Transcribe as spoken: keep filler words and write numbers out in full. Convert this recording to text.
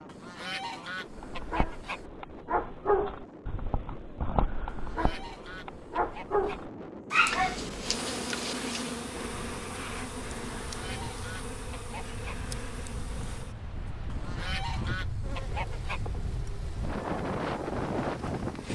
(no speech)